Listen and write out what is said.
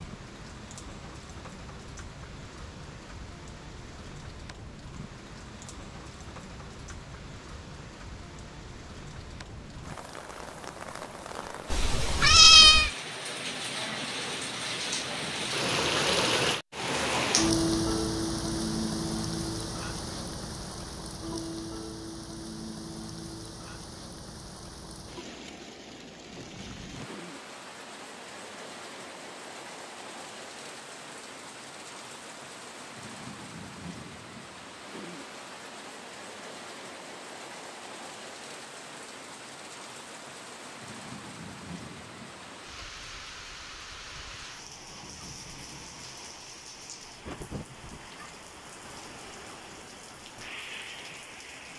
(no speech)